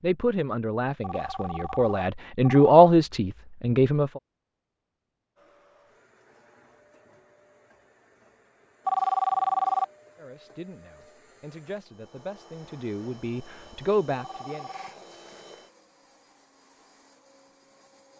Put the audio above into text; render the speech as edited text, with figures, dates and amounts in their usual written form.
They put him under laughing gas one year, poor lad, and drew all his teeth, and gave him a fall. Harris didn't know, and suggested that the best thing to do would be to go back to the engine.